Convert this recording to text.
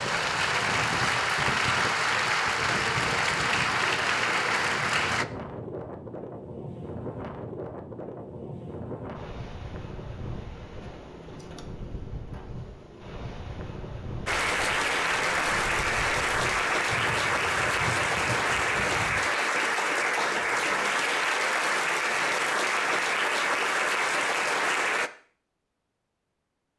(no speech)